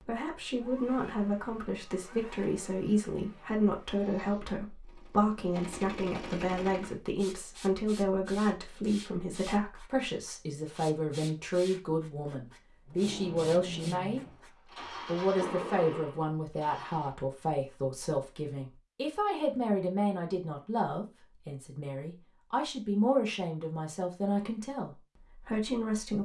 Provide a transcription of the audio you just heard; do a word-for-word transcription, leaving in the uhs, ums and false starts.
Perhaps she would not have accomplished this victory so easily had not Toto helped her, barking and snapping at the bare legs of the imps until they were glad to flee from his attack. Precious is the favour of any true good woman, be she what else she may. But what is the favour of one without heart or faith or self-giving? If I had married a man I did not love, answered Mary, I should be more ashamed of myself than I can tell. Her chin resting